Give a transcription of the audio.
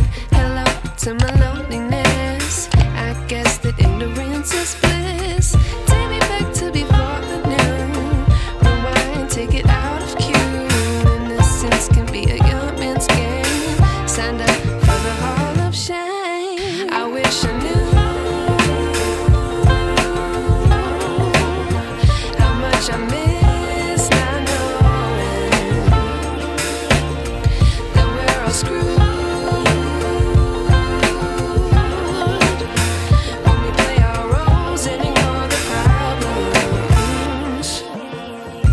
Hello to my loneliness. I guess that ignorance is bliss. Take me back to before the new. Rewind, take it out of cue. Innocence can be a young man's game. Signed up for the hall of shame. I wish I knew how much I miss not knowing that we're all screwed.